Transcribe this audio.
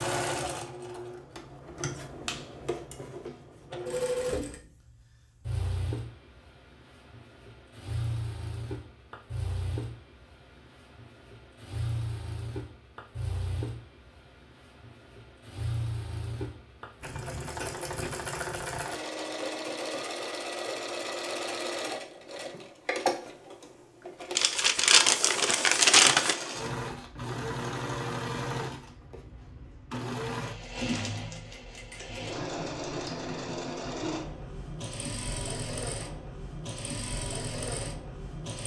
(no speech)